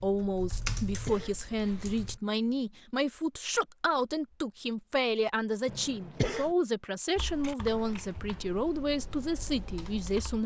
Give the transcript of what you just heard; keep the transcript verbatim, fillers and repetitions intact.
Almost before his hand reached my knee, my foot shot out and took him fairly under the chin. So the procession moved along the pretty roadways to the city, which they soon